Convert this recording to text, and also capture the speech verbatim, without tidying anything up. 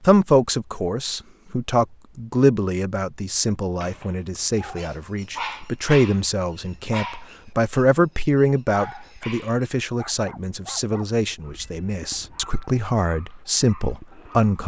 Some folks, of course, who talk glibly about the simple life when it is safely out of reach, betray themselves in camp by forever peering about for the artificial excitements of civilization which they miss. It's quickly hard, simple, uncomfortable.